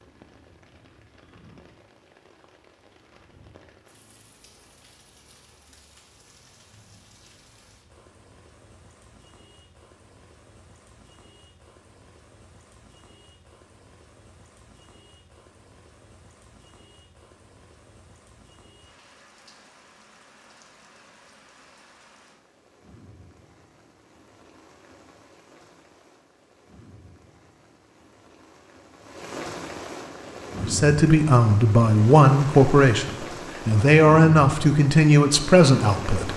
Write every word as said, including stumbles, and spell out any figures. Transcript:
Said to be owned by one corporation, and they are enough to continue its present output